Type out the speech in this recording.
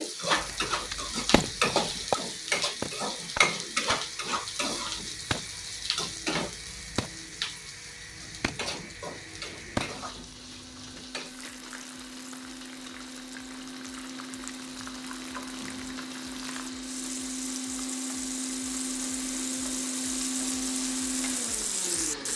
(no speech)